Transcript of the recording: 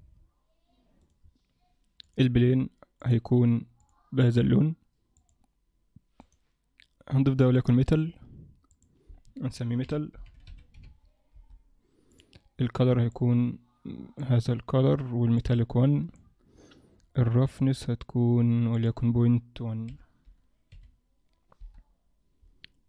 البلين هيكون بهذا اللون. هنضيف ده وليكن ميتال، هنسميه ميتال. الكالر هيكون هذا الكالر والميتاليك 1. الرفنس هتكون وليكن 0.1.